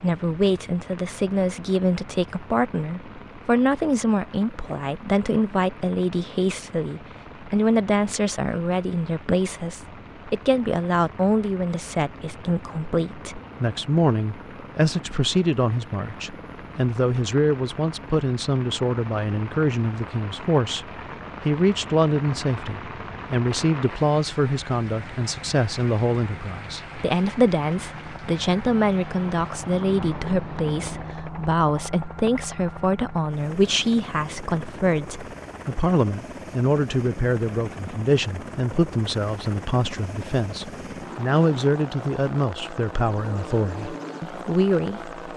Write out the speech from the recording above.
Never wait until the signal is given to take a partner, for nothing is more impolite than to invite a lady hastily, and when the dancers are already in their places, it can be allowed only when the set is incomplete. Next morning, Essex proceeded on his march, and though his rear was once put in some disorder by an incursion of the king's horse, he reached London in safety, and received applause for his conduct and success in the whole enterprise. At the end of the dance, the gentleman reconducts the lady to her place, bows and thanks her for the honor which she has conferred. The Parliament, in order to repair their broken condition and put themselves in a posture of defense, now exerted to the utmost their power and authority. Weary,